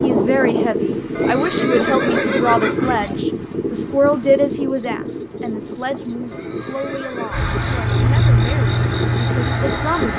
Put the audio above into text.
He is very heavy. I wish you would help me to draw the sledge." The squirrel did as he was asked, and the sledge moved slowly along until I could never marry him because the thumb is